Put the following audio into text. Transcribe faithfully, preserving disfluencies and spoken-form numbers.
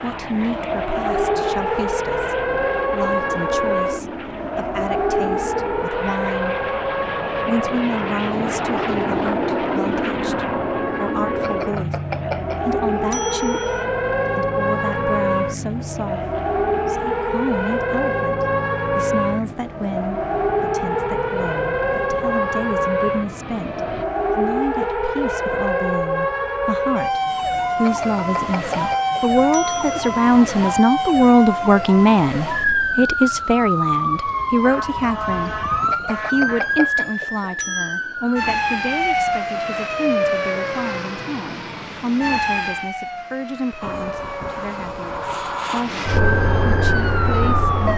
What unique repast shall feast us, light and choice, of Attic taste, with wine, whence we may rise to hear the lute well touched, or artful voice, and on that cheek, and o'er that brow so soft, so calm yet eloquent, the smiles that win, the tints that glow, that tell of days in goodness spent, a mind at peace with all below, a heart whose love is innocent. The world that surrounds him is not the world of working man, it is fairyland. He wrote to Catherine that he would instantly fly to her, only that he daily expected his opinions would be required in town, on military business of urgent importance to their happiness. "Oh, my chief place in